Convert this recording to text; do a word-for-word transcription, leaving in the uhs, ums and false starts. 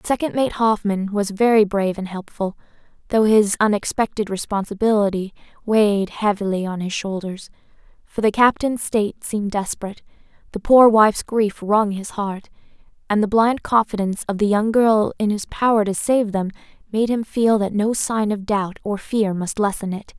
Second Mate Hoffman was very brave and helpful, though his unexpected responsibility weighed heavily on his shoulders. For the captain's state seemed desperate, the poor wife's grief wrung his heart, and the blind confidence of the young girl in his power to save them made him feel that no sign of doubt or fear must lessen it.